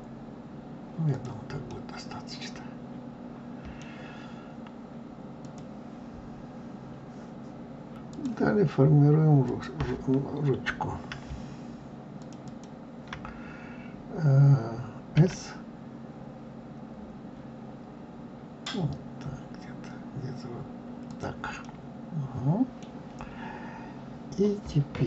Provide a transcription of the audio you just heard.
Ну, я думаю, так будет достаточно. Далее формируем ручку. S. Вот так, где-то вот так. Угу. И теперь